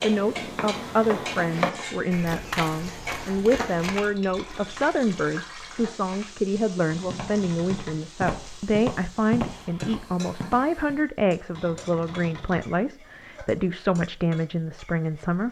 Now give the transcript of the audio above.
The notes of other friends were in that song, and with them were notes of southern birds whose songs Kitty had learned while spending the winter in the south. Today I find and eat almost 500 eggs of those little green plant lice that do so much damage in the spring and summer.